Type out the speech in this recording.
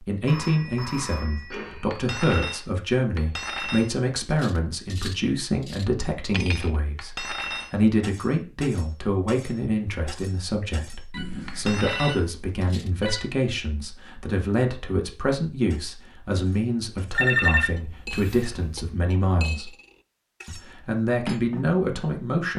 In 1887, Dr. Hertz of Germany made some experiments in producing and detecting ether waves, and he did a great deal to awaken an interest in the subject, so that others began investigations that have led to its present use as a means of telegraphing to a distance of many miles. And there can be no atomic motion